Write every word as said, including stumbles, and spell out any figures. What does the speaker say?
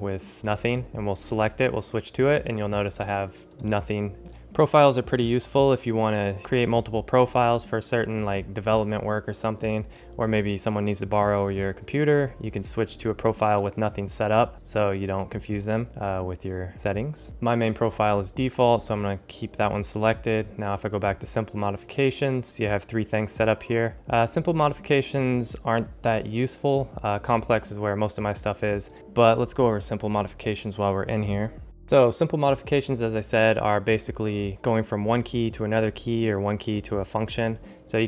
with nothing, and we'll select it, we'll switch to it, and you'll notice I have nothing. Profiles are pretty useful if you want to create multiple profiles for certain like development work or something, or maybe someone needs to borrow your computer. You can switch to a profile with nothing set up so you don't confuse them uh, with your settings. My main profile is default, so I'm going to keep that one selected. Now if I go back to simple modifications, you have three things set up here. Uh, simple modifications aren't that useful. Uh, complex is where most of my stuff is, but let's go over simple modifications while we're in here. So simple modifications, as I said, are basically going from one key to another key or one key to a function. So you